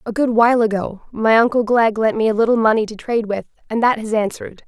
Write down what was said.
A good while ago, my Uncle Glegg lent me a little money to trade with, and that has answered.